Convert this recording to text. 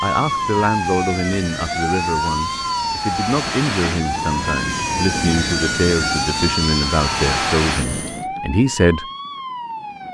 I asked the landlord of an inn at the river once if it did not injure him sometimes, listening to the tales of the fishermen about their clothing, and he said,